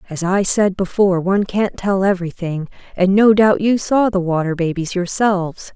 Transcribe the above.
As I said before, one can't tell everything, and no doubt you saw the water babies yourselves.